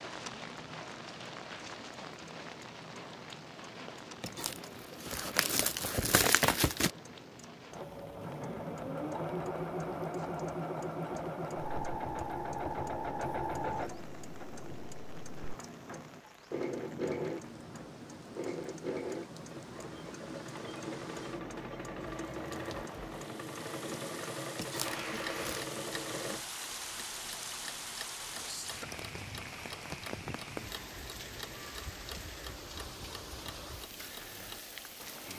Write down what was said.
(no speech)